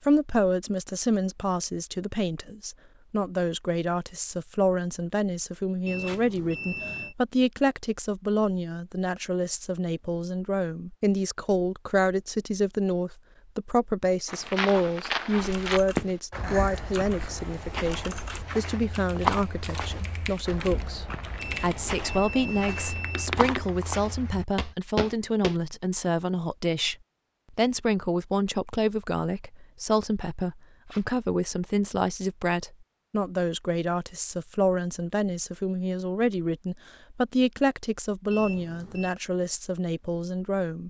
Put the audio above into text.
From the poets Mr. Symonds passes to the painters, not those great artists of Florence and Venice of whom he has already written, but the eclectics of Bologna, the naturalists of Naples and Rome. In these cold, crowded cities of the north, the proper basis for morals, using the word in its wide Hellenic signification, is to be found in architecture, not in books. Add 6 well-beaten eggs, sprinkle with salt and pepper, and fold into an omelette and serve on a hot dish. Then sprinkle with 1 chopped clove of garlic, salt and pepper, and cover with some thin slices of bread. Not those great artists of Florence and Venice of whom he has already written, but the eclectics of Bologna, the naturalists of Naples and Rome.